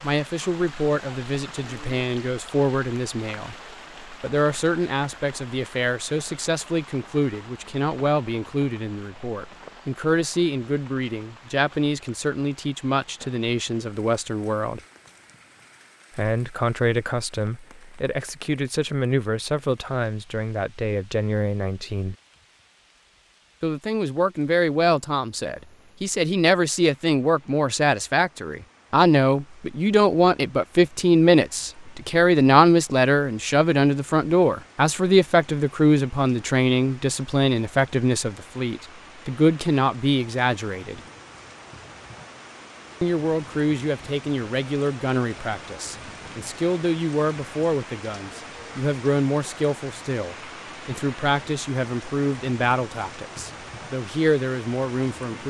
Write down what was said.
My official report of the visit to Japan goes forward in this mail, but there are certain aspects of the affair so successfully concluded which cannot well be included in the report. In courtesy and good breeding, Japanese can certainly teach much to the nations of the Western world. And, contrary to custom, it executed such a maneuver several times during that day of January 19. So the thing was working very well, Tom said. He said he never see a thing work more satisfactory. I know, but you don't want it but 15 minutes to carry the anonymous letter and shove it under the front door. As for the effect of the cruise upon the training, discipline, and effectiveness of the fleet, the good cannot be exaggerated. In your world cruise, you have taken your regular gunnery practice, and skilled though you were before with the guns, you have grown more skillful still, and through practice you have improved in battle tactics, though here there is more room for improvement.